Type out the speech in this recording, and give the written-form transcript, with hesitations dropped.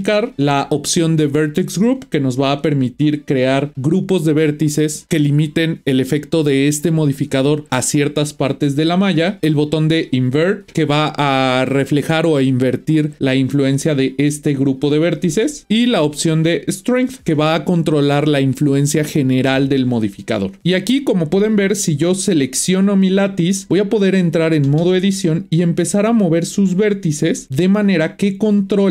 la opción de Vertex Group, que nos va a permitir crear grupos de vértices que limiten el efecto de este modificador a ciertas partes de la malla, el botón de Invert, que va a reflejar o a invertir la influencia de este grupo de vértices, y la opción de Strength, que va a controlar la influencia general del modificador. Y aquí, como pueden ver, si yo selecciono mi látiz, voy a poder entrar en modo edición y empezar a mover sus vértices de manera que controle